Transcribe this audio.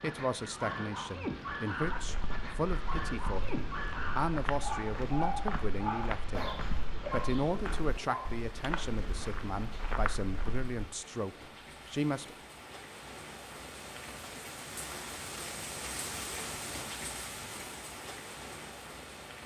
It was a stagnation, in which, full of pity for him, Anne of Austria would not have willingly left him. But in order to attract the attention of the sick man by some brilliant stroke, she must...